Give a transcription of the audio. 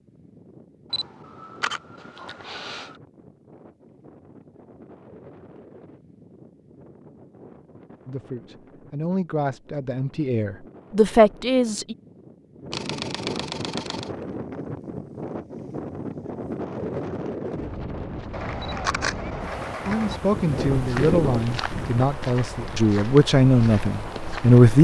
The fruit, and only grasped at the empty air. The fact is... Being spoken to in the little line did not fall asleep. Which I know nothing, and with